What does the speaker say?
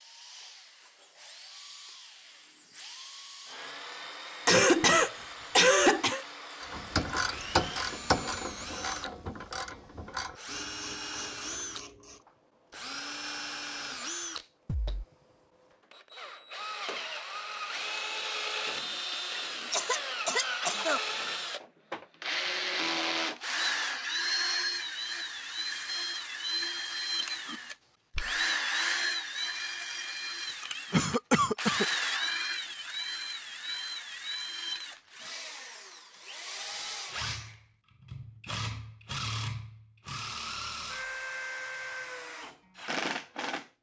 (no speech)